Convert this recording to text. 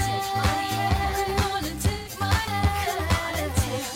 (no speech)